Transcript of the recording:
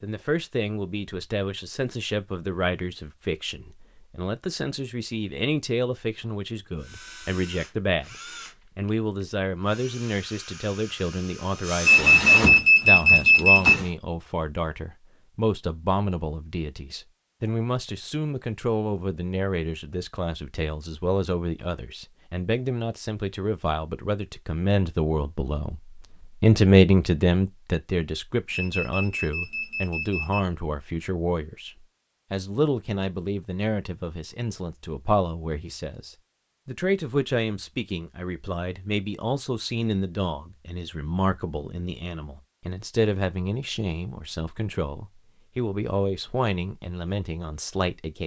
then the first thing will be to establish a censorship of the writers of fiction, and let the censors receive any tale of fiction which is good, and reject the bad. And we will desire mothers and nurses to tell their children the authorized ones only. Thou hast wronged me, O Far Darter, most abominable of deities. Then we must assume the control over the narrators of this class of tales as well as over the others, and beg them not simply to revile but rather to commend the world below, intimating to them that their descriptions are untrue and will do harm to our future warriors. As little can I believe the narrative of his insolence to Apollo, where he says, "The trait of which I am speaking," I replied, "may be also seen in the dog, and is remarkable in the animal. And instead of having any shame or self-control, he will be always whining and lamenting on slight occasions."